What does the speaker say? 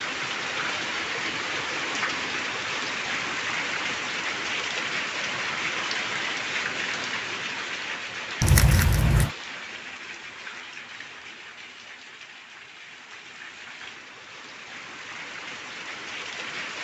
(no speech)